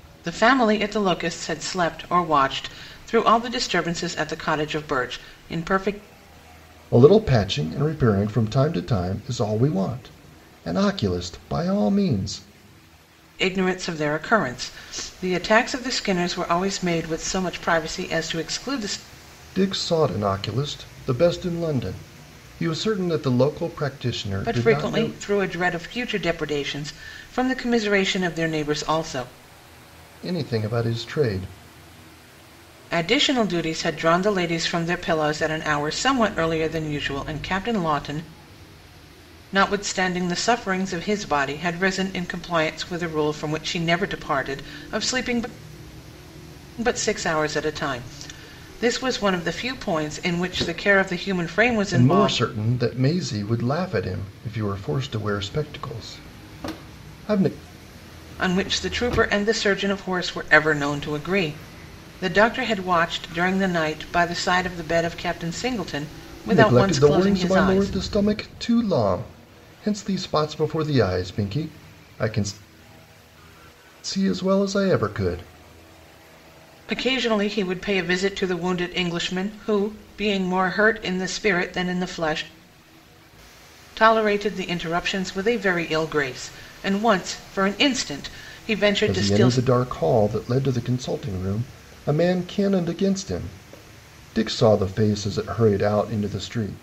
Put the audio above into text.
The family at the Locusts had slept, or watched, through all the disturbances at the cottage of Birch, in perfect... A little patching and repairing from time to time is all we want. An oculist, by all means. Ignorance of their occurrence. The attacks of the Skinners were always made with so much privacy as to exclude the... Dick sought an oculist, the best in London. He was certain that the local practitioner but frequently through a dread of future depredations, from the commiseration of their neighbors also. Anything about his trade. Additional duties had drawn the ladies from their pillows at an hour somewhat earlier than usual, and Captain Lawton, notwithstanding the sufferings of his body, had risen in compliance with a rule from which he never departed, of sleeping but 6 hours at a time. This was one of the few points in which the care of the human frame was involved. And more certain that Maisie would laugh at him if he were forced to wear spectacles. On which the trooper and the surgeon of horse were ever known to agree. The doctor had watched during the night by the side of the bed of Captain Singleton, without once closing his eyes. Neglected the warnings of my lord the stomach too long. Hence these spots before the eyes, Binky. I can see as well as I ever could. Occasionally he would pay a visit to the wounded Englishman, who, being more hurt in the spirit than in the flesh, tolerated the interruptions with a very ill grace, and once, for an instant, he ventured to steal... As he entered the dark hall that led to the consulting room, a man cannoned against him. Dick saw the face as it hurried out into the street.